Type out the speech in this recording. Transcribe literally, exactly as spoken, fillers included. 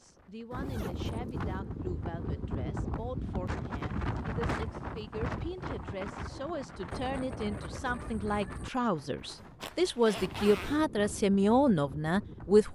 The one in the shabby dark blue velvet dress bought first-hand with a six-figure pinned her dress so as to turn it into something like trousers. This was the Cleopatra Semyonovna with